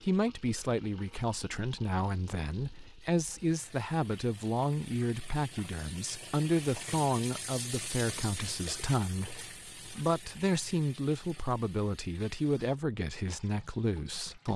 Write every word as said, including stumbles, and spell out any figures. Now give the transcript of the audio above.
He might be slightly recalcitrant now and then, as is the habit of long-eared pachyderms under the thong of the fair countess's tongue, but there seemed little probability that he would ever get his neck loose.